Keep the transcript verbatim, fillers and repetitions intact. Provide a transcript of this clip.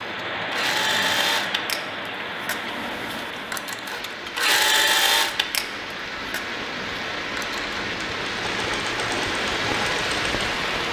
(no speech)